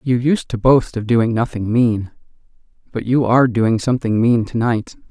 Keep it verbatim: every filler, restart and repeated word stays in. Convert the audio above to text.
You used to boast of doing nothing mean, but you are doing something mean tonight.